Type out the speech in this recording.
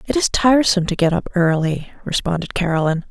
"It is tiresome to get up early," responded Carolyn.